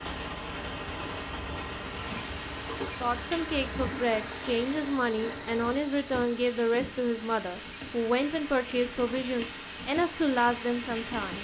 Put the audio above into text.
Bought some cakes for Fred, changed his money, and on his return gave the rest to his mother, who went and purchased provisions enough to last them some time.